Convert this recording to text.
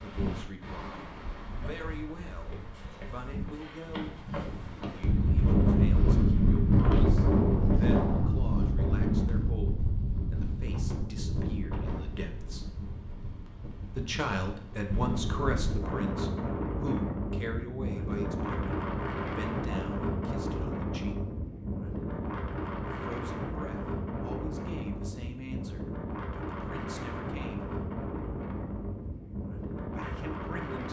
Divorce reply. Very well, but it will go. You even fail to keep your promise. Then the claws relax their hold, and the face disappeared in the depths. The child at once caressed the prince, who, carried away by its beauty, bent down and kissed it on the cheek. The frozen breath always gave the same answer, but the prince never came. I can bring them